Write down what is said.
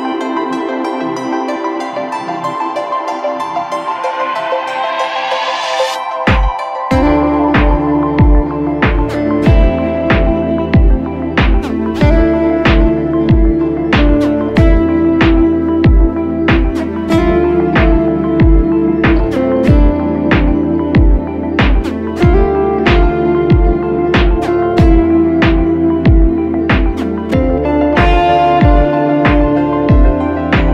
(no speech)